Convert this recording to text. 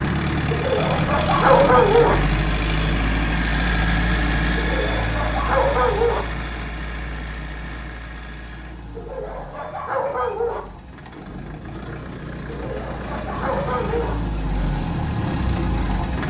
(no speech)